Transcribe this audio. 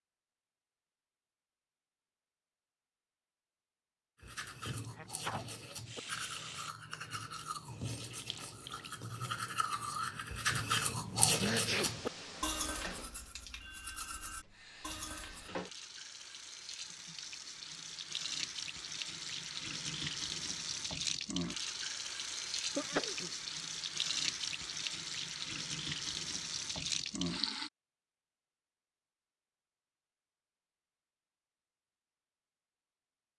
(no speech)